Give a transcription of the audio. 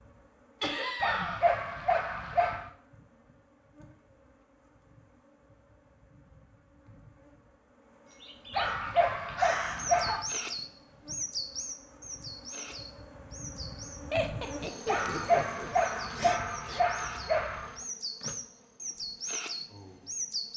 (no speech)